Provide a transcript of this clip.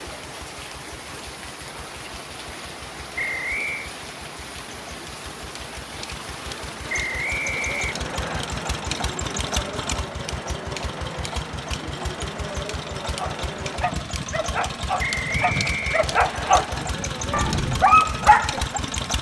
(no speech)